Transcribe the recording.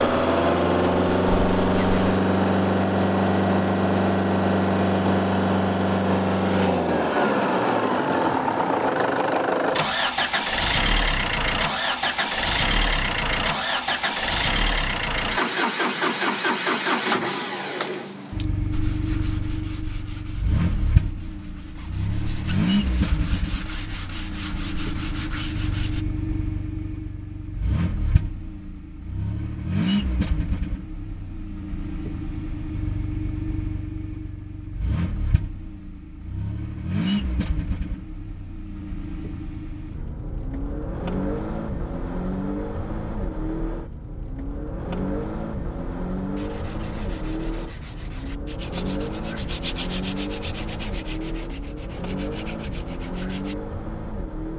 (no speech)